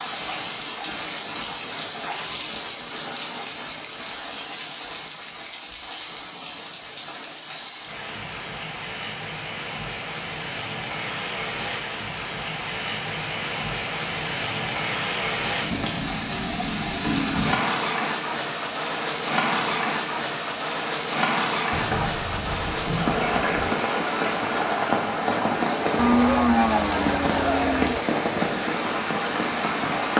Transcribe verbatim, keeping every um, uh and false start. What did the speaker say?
(no speech)